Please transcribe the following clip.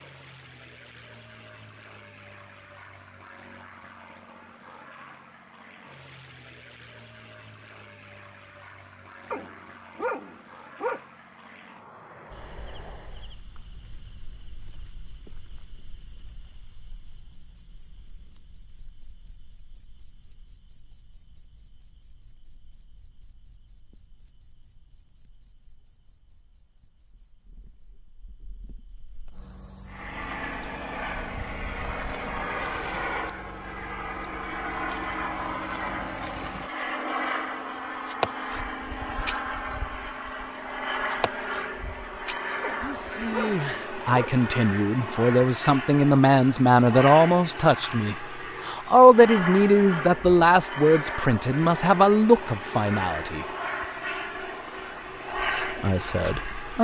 I continued, for there was something in the man's manner that almost touched me. All that is needed is that the last words printed must have a look of finality. I said.